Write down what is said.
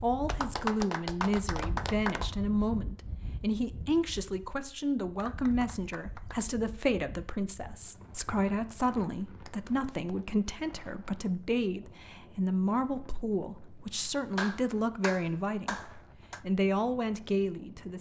All his gloom and misery vanished in a moment, and he anxiously questioned the welcome messenger as to the fate of the princess. She cried out suddenly that nothing would content her but to bathe in the marble pool, which certainly did look very inviting, and they all went gaily to the